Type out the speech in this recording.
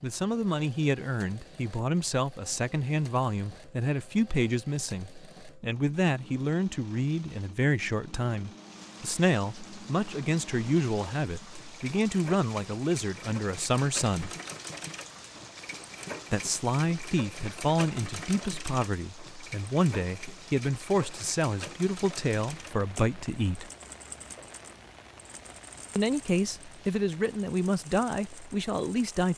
With some of the money he had earned, he bought himself a second-hand volume that had a few pages missing, and with that he learned to read in a very short time. The snail, much against her usual habit, began to run like a lizard under a summer sun. That sly thief had fallen into deepest poverty, and one day he had been forced to sell his beautiful tail for a bite to eat. In any case, if it is written that we must die, we shall at least die